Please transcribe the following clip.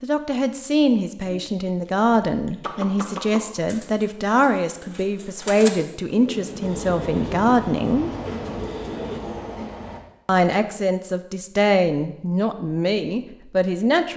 The doctor had seen his patient in the garden, and he suggested that if Darius could be persuaded to interest himself in gardening... Fine accents of disdain. Not me! But his natural